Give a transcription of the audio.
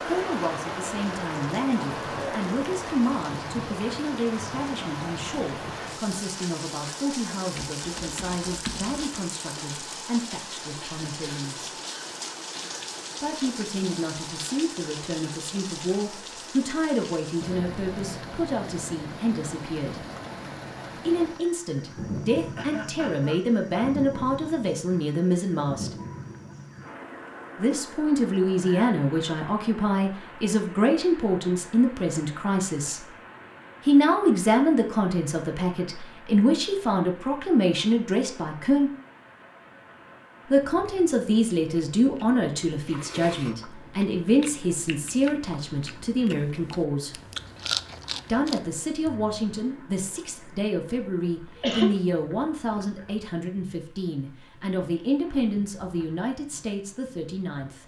Colonel Ross at the same time landed and with his command took possession of their establishment on shore, consisting of about 40 houses of different sizes, badly constructed and thatched with palm trees. But he pretended not to perceive the return of the sloop of war, who, tired of waiting to no purpose, put out to sea and disappeared. In an instant, death and terror made them abandon a part of the vessel near the mizzenmast. This point of Louisiana, which I occupy, is of great importance in the present crisis. He now examined the contents of the packet, in which he found a proclamation addressed by Colonel. The contents of these letters do honor to Lafitte's judgment and evince his sincere attachment to the American cause. Done at the city of Washington, the 6th day of February, in the year 1815, and of the independence of the United States the 39th.